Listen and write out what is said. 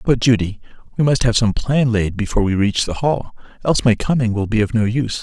"But, Judy, we must have some plan laid before we reach the hall, else my coming will be of no use."